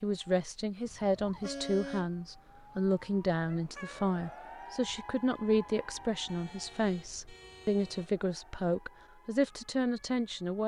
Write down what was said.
He was resting his head on his 2 hands and looking down into the fire, so she could not read the expression on his face, giving it a vigorous poke, as if to turn attention away.